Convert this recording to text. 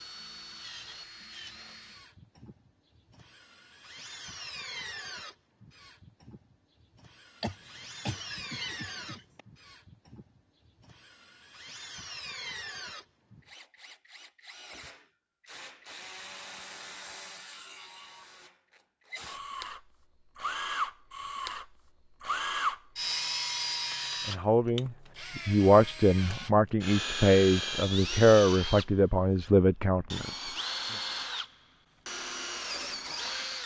And holding, he watched him, marking each phase of the terror reflected upon his livid countenance.